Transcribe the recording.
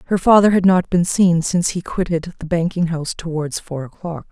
Her father had not been seen since he quitted the banking house towards 4 o'clock.